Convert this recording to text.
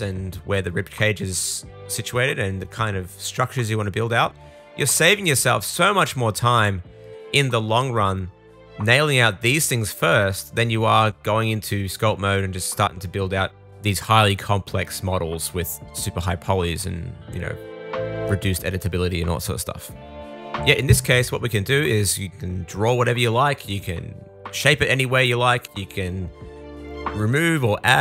and where the ribcage is situated and the kind of structures you want to build out, you're saving yourself so much more time in the long run nailing out these things first than you are going into sculpt mode and just starting to build out these highly complex models with super high polys and, you know, reduced editability and all that sort of stuff. Yeah, in this case, what we can do is you can draw whatever you like, you can shape it any way you like, you can remove or add